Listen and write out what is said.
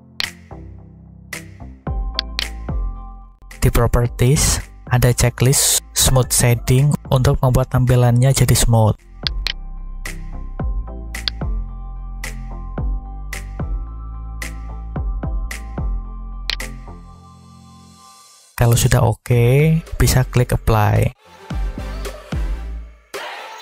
Di properties, ada checklist smooth shading untuk membuat tampilannya jadi smooth. Kalau sudah oke, bisa klik apply.